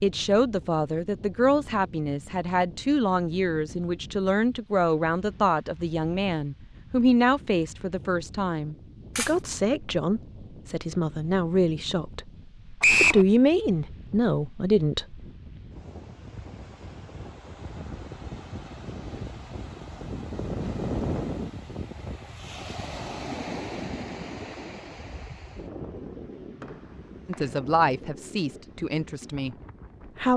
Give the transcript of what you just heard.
It showed the father that the girl's happiness had had 2 long years in which to learn to grow round the thought of the young man, whom he now faced for the first time. "For God's sake, John," said his mother, now really shocked. "What do you mean?" "No, I didn't." Of life have ceased to interest me.